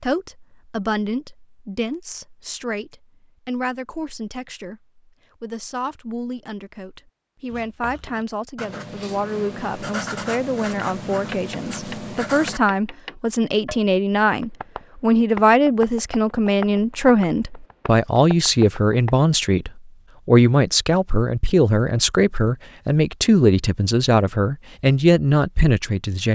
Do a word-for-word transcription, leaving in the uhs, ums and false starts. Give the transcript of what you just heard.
Coat: abundant, dense, straight, and rather coarse in texture, with a soft, woolly undercoat. He ran five times altogether for the Waterloo Cup and was declared the winner on four occasions. The first time was in eighteen eighty-nine, when he divided with his kennel companion Trohind. Buy all you see of her in Bond Street, or you might scalp her and peel her and scrape her and make two Lady Tippenses out of her, and yet not penetrate to the